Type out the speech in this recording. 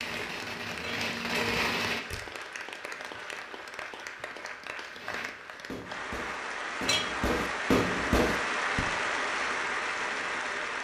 (no speech)